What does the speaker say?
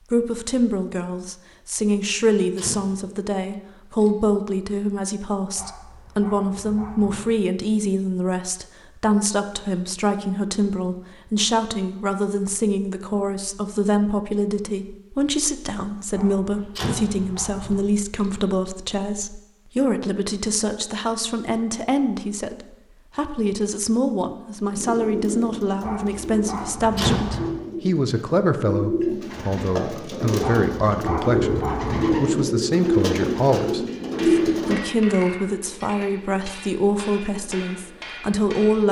Group of timbrel girls, singing shrilly the songs of the day, called boldly to him as he passed, and one of them, more free and easy than the rest, danced up to him, striking her timbrel, and shouting rather than singing the chorus of the then popular ditty. "Won't you sit down?" said Milburgh, seating himself in the least comfortable of the chairs. "You're at liberty to search the house from end to end," he said. "Happily it is a small one, as my salary does not allow of an expensive establishment." He was a clever fellow, although of a very odd complexion, which was the same colour as your olives, and kindled with its fiery breath the awful pestilence, until all